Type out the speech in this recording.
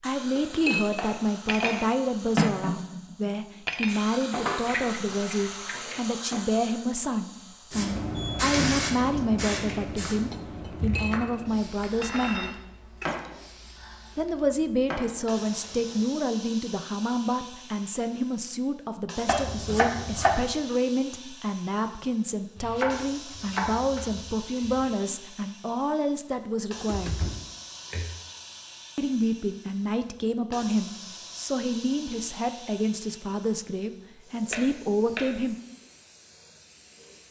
I've lately heard that my brother died at Basora, where he married the daughter of the wazir, and that she bare him a son. And I will not marry my daughter but to him, in honor of my brother's memory. Then the wazir bade his servants take Nur al-Din to the Hammam bath and send him a suit of the best of his own especial raiment, and napkins and towelry, and bowls and perfume burners, and all else that was required. Weeping, and night came upon him. So he leaned his head against his father's grave, and sleep overcame him.